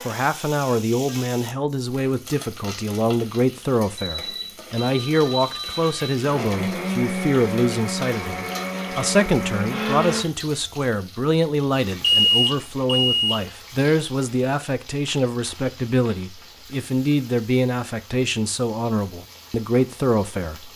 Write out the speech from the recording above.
For half an hour the old man held his way with difficulty along the great thoroughfare, and I here walked close at his elbow through fear of losing sight of him. A second turn brought us into a square brilliantly lighted and overflowing with life. Theirs was the affectation of respectability, if indeed there be an affectation so honorable, the great thoroughfare.